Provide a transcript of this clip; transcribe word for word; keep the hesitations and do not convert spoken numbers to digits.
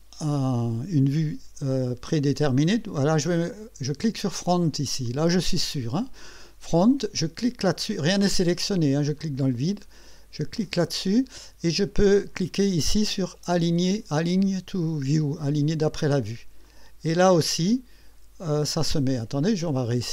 euh, une vue euh, prédéterminée. Voilà, je, vais, je clique sur Front ici. Là, je suis sûr. Hein. Front, je clique là-dessus. Rien n'est sélectionné. Hein, je clique dans le vide. Je clique là-dessus et je peux cliquer ici sur Aligner, Align to View, aligner d'après la vue. Et là aussi, euh, ça se met. Attendez, on va réessayer.